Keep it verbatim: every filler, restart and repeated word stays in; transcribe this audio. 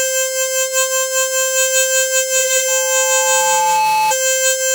(no speech)